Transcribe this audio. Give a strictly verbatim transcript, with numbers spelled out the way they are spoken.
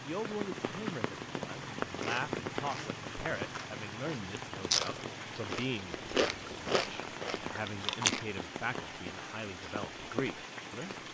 The old one is camera this time. Laugh and talk like a parrot, having learned this, no doubt, from being such, having the imitative faculty in a highly developed degree.